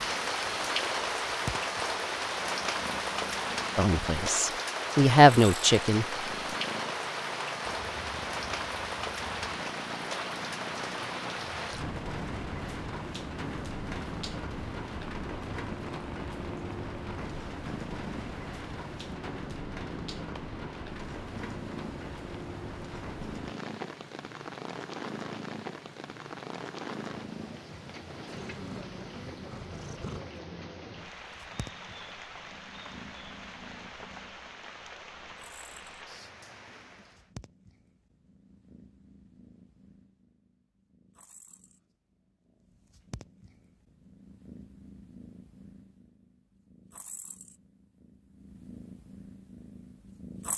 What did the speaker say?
Wrong place. We have no chicken.